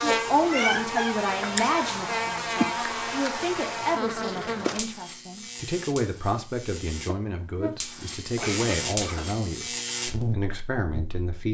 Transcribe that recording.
only let me tell you what I imagine about myself, you will think it ever so much more interesting. To take away the prospect of the enjoyment of goods is to take away all their value. An experiment in the